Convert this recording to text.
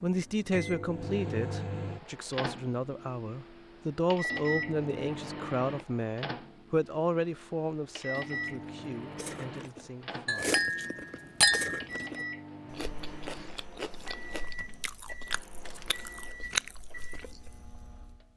When these details were completed, which exhausted another hour, the door was opened and the anxious crowd of men, who had already formed themselves into a queue, entered in single file.